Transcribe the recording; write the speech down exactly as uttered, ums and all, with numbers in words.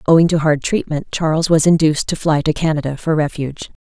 Owing to hard treatment, Charles was induced to fly to Canada for refuge.